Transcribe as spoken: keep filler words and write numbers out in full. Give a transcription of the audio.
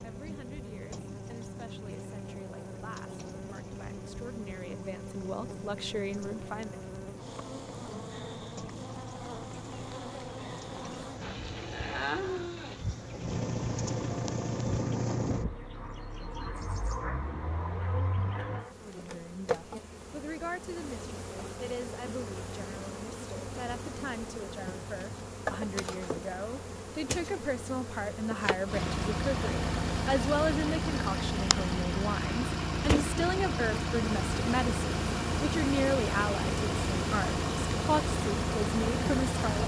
Every hundred years, and especially a century like the last, marked by an extraordinary advance in wealth, luxury, and refinement. With regard to the mistresses, it is, I believe, generally understood that at the time to which I refer, a hundred years ago, they took a personal part in the higher branches of cookery, as well as in the concoction of homemade wines, and distilling of herbs for domestic medicines, which are nearly allied to the same art. Hot soup was made from a scarlet